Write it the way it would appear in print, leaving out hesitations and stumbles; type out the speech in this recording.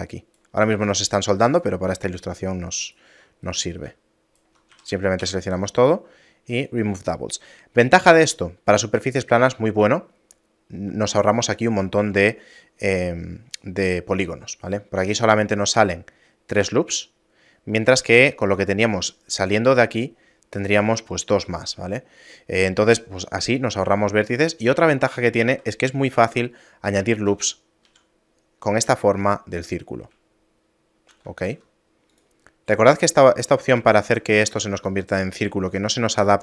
aquí. Ahora mismo nos están soldando, pero para esta ilustración nos sirve. Simplemente seleccionamos todo y Remove Doubles. Ventaja de esto, para superficies planas, muy bueno. Nos ahorramos aquí un montón de polígonos, ¿vale? Por aquí solamente nos salen 3 loops, mientras que con lo que teníamos saliendo de aquí tendríamos pues 2 más, ¿vale? Entonces, pues así nos ahorramos vértices. Y otra ventaja que tiene es que es muy fácil añadir loops con esta forma del círculo. ¿Ok? Recordad que esta opción para hacer que esto se nos convierta en círculo, que no se nos adapte